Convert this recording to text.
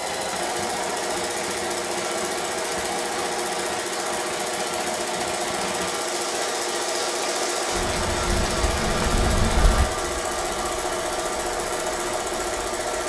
(no speech)